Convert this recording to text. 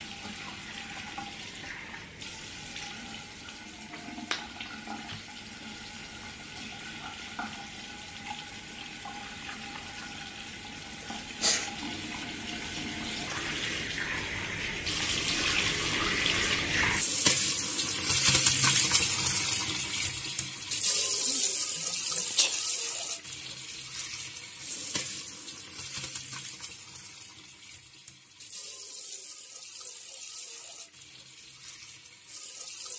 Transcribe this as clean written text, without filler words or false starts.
(no speech)